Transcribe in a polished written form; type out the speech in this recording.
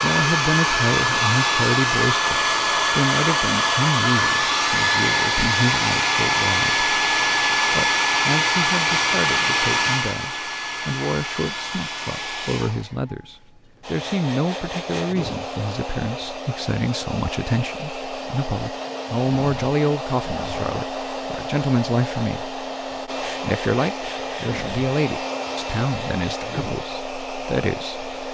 Paul had been a coward and his tardy boisterous. There might have been some reason for his opening his eyes so wide. But as he had discarded the coat and badge, and wore a short smock-frock over his leathers, there seemed no particular reason for his appearance exciting so much attention. "Paul, no more jolly old coffins, Charlotte. You're a gentleman's life for me. And if you're like, there shall be a lady. This town then is the couple's. That is,